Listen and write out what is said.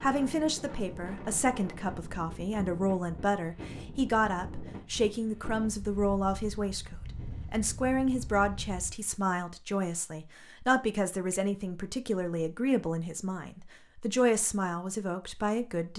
Having finished the paper, a second cup of coffee, and a roll and butter, he got up, shaking the crumbs of the roll off his waistcoat, and squaring his broad chest he smiled joyously, not because there was anything particularly agreeable in his mind. The joyous smile was evoked by a good